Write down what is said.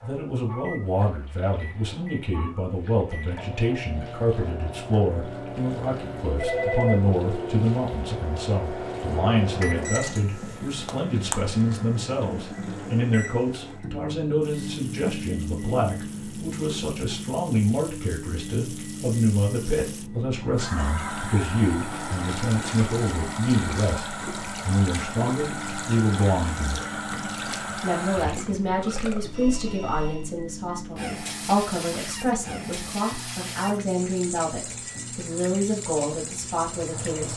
that it was a well-watered valley was indicated by the wealth of vegetation that carpeted its floor from the rocky cliffs upon the north to the mountains on the south. The lions they had bested were splendid specimens themselves, and in their coats Tarzan noted a suggestion of the black, which was such a strongly marked characteristic of Numa the Pit. Let us rest now, because you and Lieutenant Smith Oldwood need to rest. When we are stronger, we will go on from it. Nevertheless, His Majesty was pleased to give audience in this hostelry, all covered expressly with cloth of Alexandrine velvet, with lilies of gold at the spot where the cater's